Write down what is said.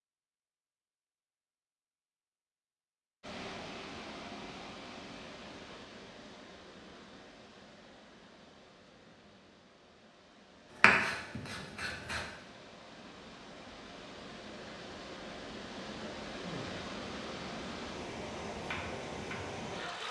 (no speech)